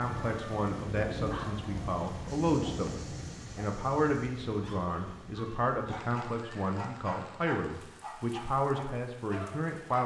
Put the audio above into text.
complex one of that substance we call a lodestone. And a power to be so drawn is a part of the complex one we call pyroid, which powers pass for inherent quality